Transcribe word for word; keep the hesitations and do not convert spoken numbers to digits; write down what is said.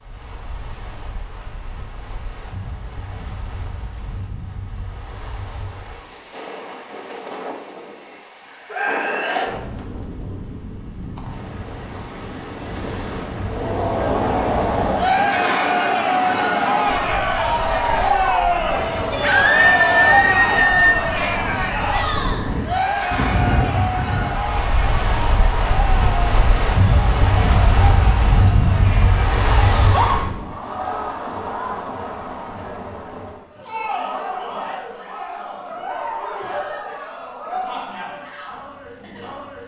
(no speech)